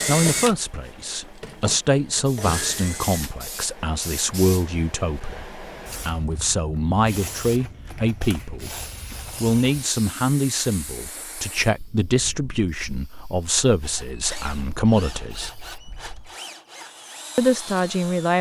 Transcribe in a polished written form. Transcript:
Now, in the first place, a state so vast and complex as this world utopia, and with so migratory a people, will need some handy symbol to check the distribution of services and commodities. For the staging, rely